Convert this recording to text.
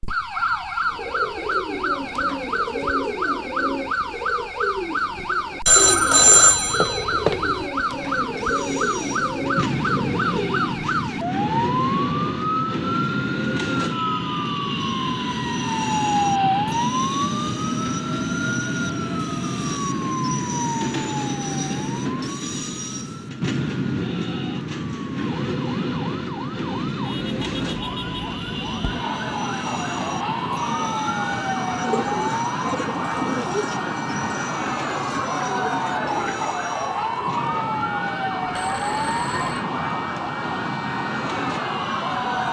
(no speech)